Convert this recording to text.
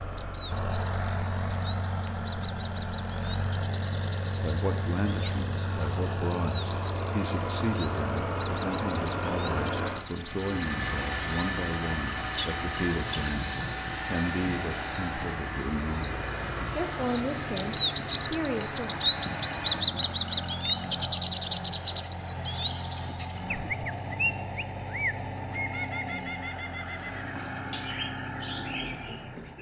By what blandishment, by what bribes, he succeeded in preventing his followers from throwing themselves one by one at the feet of him can be but imperfectly known. Therefore, in this case, period first.